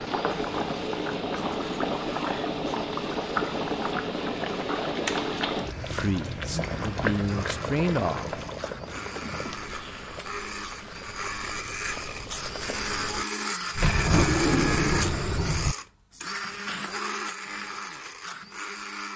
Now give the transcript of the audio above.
Trees are being strained off.